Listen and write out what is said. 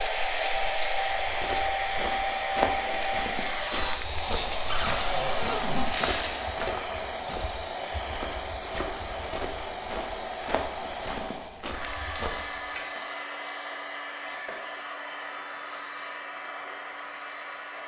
(no speech)